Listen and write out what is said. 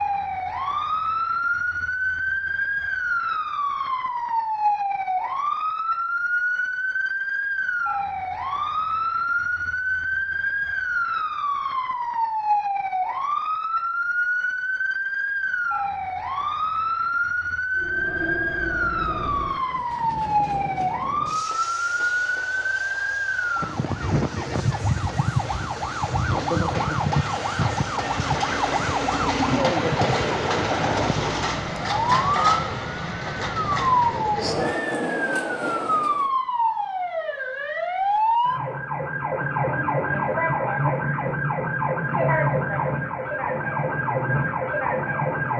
(no speech)